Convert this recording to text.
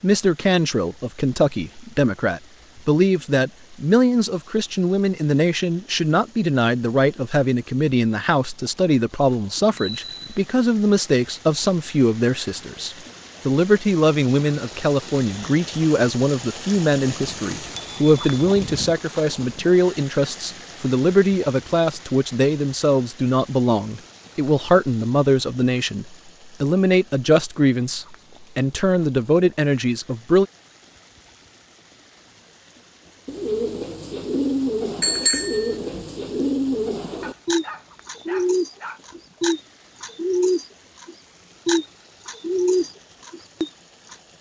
Mr. Cantrill of Kentucky, Democrat, believed that millions of Christian women in the nation should not be denied the right of having a committee in the House to study the problem of suffrage because of the mistakes of some few of their sisters. The liberty-loving women of California greet you as one of the few men in history who have been willing to sacrifice material interests for the liberty of a class to which they themselves do not belong. It will hearten the mothers of the nation, eliminate a just grievance, and turn the devoted energies of brilliant